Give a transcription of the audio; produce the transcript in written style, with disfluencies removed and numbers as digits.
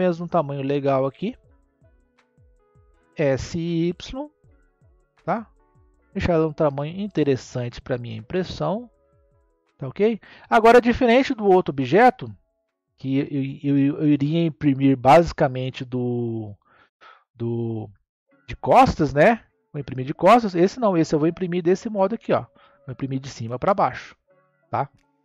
mesmo tamanho legal aqui. SY, tá? Deixar um tamanho interessante para minha impressão, tá ok? Agora, diferente do outro objeto, que eu iria imprimir basicamente de costas, né? Vou imprimir de costas. Esse não, esse eu vou imprimir desse modo aqui, ó. Vou imprimir de cima para baixo, tá?